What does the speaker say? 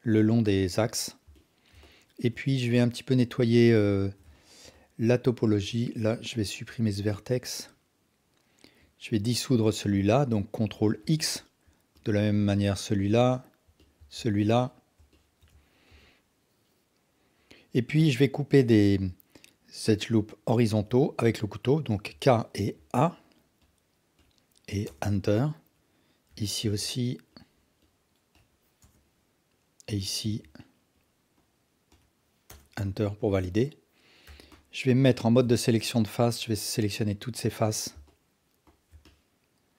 le long des axes. Et puis je vais un petit peu nettoyer la topologie. Là, je vais supprimer ce vertex. Je vais dissoudre celui-là, donc CTRL X. De la même manière, celui-là, celui-là. Et puis je vais couper des edge loops horizontaux avec le couteau, donc K et A. Et Enter. Ici aussi. Et ici. Enter pour valider. Je vais me mettre en mode de sélection de faces. Je vais sélectionner toutes ces faces.